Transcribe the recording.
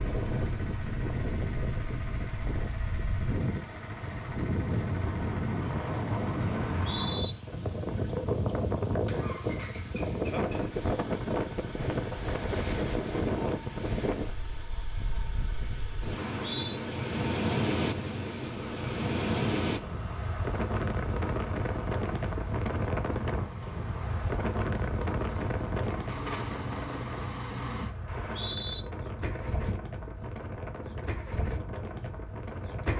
(no speech)